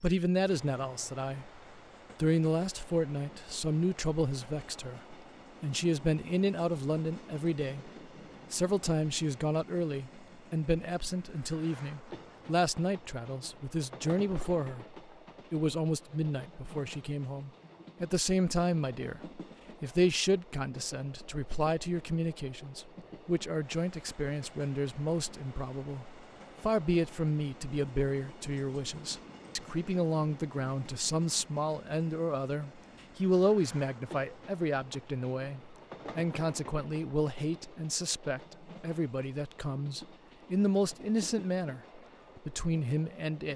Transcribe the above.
But even that is not all, said I. During the last fortnight, some new trouble has vexed her, and she has been in and out of London every day. Several times she has gone out early, and been absent until evening. Last night, Traddles, with his journey before her, it was almost midnight before she came home. At the same time, my dear, if they should condescend to reply to your communications, which our joint experience renders most improbable, far be it from me to be a barrier to your wishes. Creeping along the ground to some small end or other, he will always magnify every object in the way, and consequently will hate and suspect everybody that comes, in the most innocent manner, between him and it.